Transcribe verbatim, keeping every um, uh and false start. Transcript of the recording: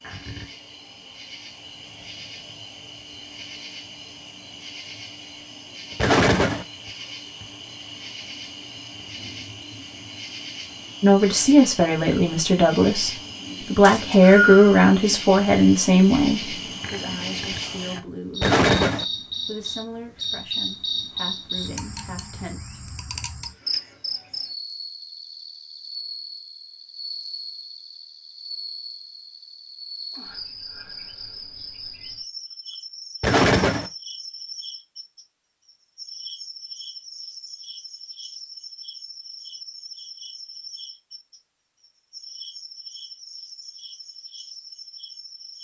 Been over to see us very lately, Mister Douglas. The black hair grew around his forehead in the same way. His eyes were steel blue, with a similar expression, half brooding, half tense.